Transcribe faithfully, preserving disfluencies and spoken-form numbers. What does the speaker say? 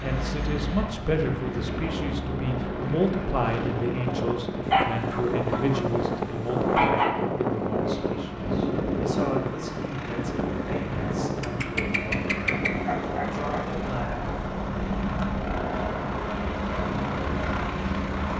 Hence, it is much better for the species to be multiplied in the angels than for individuals to be multiplied in the one species. So this would be basically making us into a more tropical planet.